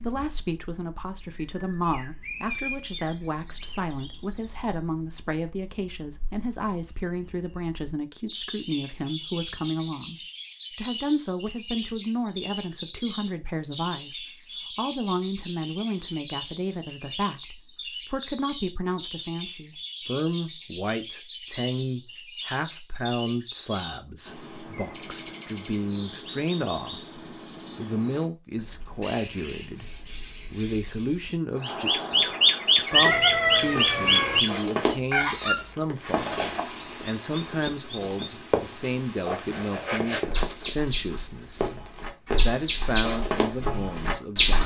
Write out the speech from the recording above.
The last speech was an apostrophe to the "mar," after which Zeb waxed silent, with his head among the spray of the acacias, and his eyes peering through the branches in acute scrutiny of him who was coming along. To have done so would have been to ignore the evidence of 200 pairs of eyes all belonging to men willing to make affidavit of the fact: for it could not be pronounced a fancy. Firm, white, tangy, half-pound slabs, boxed, after being strained off. The milk is coagulated with a solution of gypsum. Soft creations can be obtained at some farms, and sometimes holds the same delicate milky sensuousness that is found in the homes of giants.